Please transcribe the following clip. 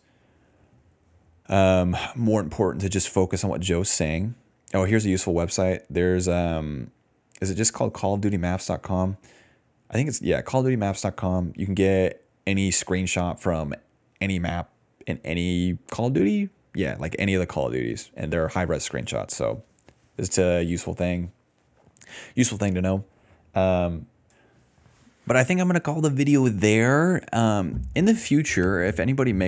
more important to just focus on what Joe's saying. Oh, here's a useful website. There's, is it just called callofdutymaps.com? I think it's, yeah, callofdutymaps.com. You can get any screenshot from any map in any Call of Duty. Yeah, like any of the Call of Duties. And they're high-res screenshots. So it's a useful thing. Useful thing to know. But I think I'm going to call the video there. In the future, if anybody makes